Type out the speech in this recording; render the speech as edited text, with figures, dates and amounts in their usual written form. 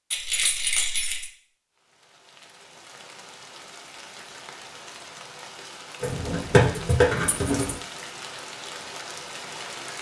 (no speech)